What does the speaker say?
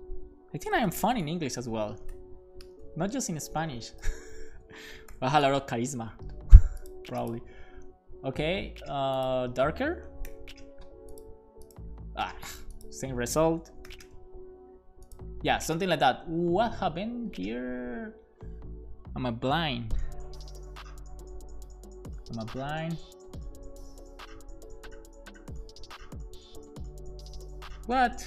I think I am fun in English as well, not just in Spanish. I have a lot of charisma, probably. Okay, darker. Same result. Yeah, something like that. What happened here? Am I blind? Am I blind? What?